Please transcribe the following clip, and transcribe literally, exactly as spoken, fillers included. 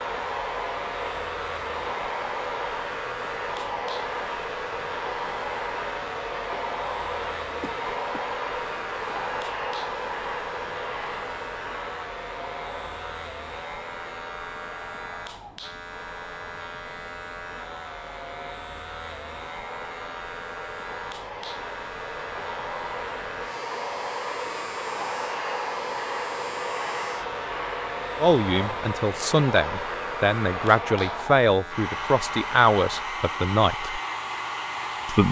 volume until sundown, then they gradually fail through the frosty hours of the night.